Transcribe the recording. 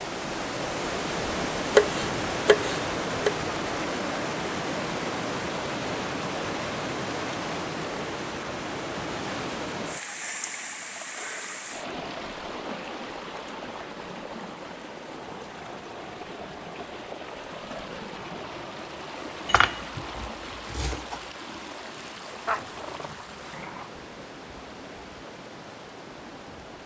(no speech)